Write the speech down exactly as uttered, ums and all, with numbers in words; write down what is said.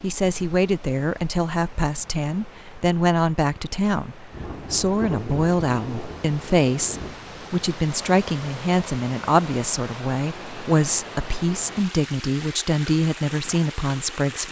He says he waited there until half past ten, then went on back to town. Sore and a boiled owl in face, which had been strikingly handsome in an obvious sort of way, was a peace and dignity which Dundee had never seen upon Sprague's